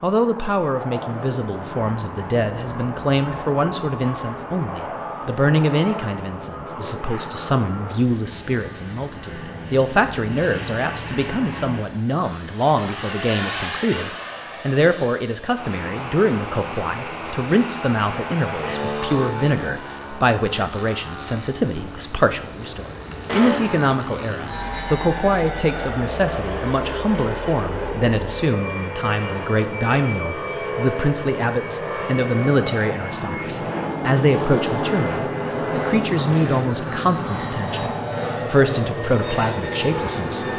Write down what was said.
Although the power of making visible the forms of the dead has been claimed for one sort of incense only, the burning of any kind of incense is supposed to summon viewless spirits in multitude. The olfactory nerves are apt to become somewhat numbed long before the game is completed, and therefore it is customary, during the kokwai, to rinse the mouth at intervals with pure vinegar, by which operation sensitivity is partially restored. In this economical era, the kokwai takes of necessity a much humbler form than it assumed in the time of the great daimyo, of the princely abbots, and of the military aristocracy. As they approach maturity, the creatures need almost constant attention, first into protoplasmic shapelessness,